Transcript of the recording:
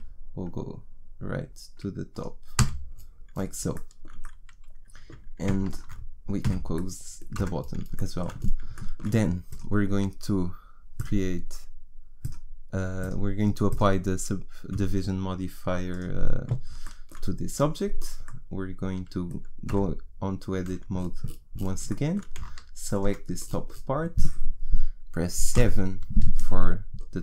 we'll go right to the top, like so. And we can close the bottom as well. Then we're going to create, we're going to apply the subdivision modifier to this object. We're going to go onto edit mode once again, select this top part, press 7 for the